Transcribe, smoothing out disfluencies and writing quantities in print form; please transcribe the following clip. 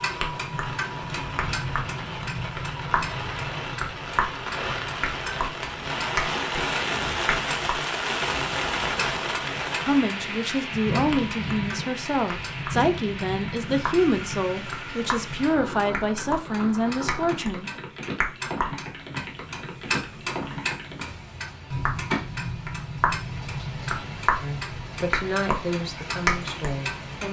Homage, which is due only to Venus herself. Psyche, then, is the human soul, which is purified by sufferings and misfortune. But tonight there was the coming storm.